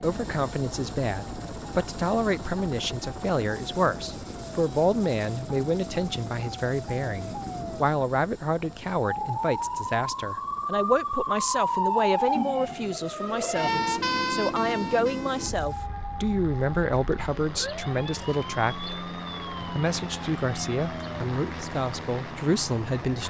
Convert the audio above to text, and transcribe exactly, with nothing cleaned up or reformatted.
Overconfidence is bad, but to tolerate premonitions of failure is worse, for a bold man may win attention by his very bearing, while a rabbit-hearted coward invites disaster. And I won't put myself in the way of any more refusals from my servants, so I am going myself. Do you remember Elbert Hubbard's tremendous little tract, A Message to Garcia? On Luke's Gospel, Jerusalem had been destroyed.